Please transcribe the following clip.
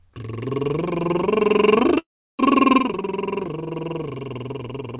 (no speech)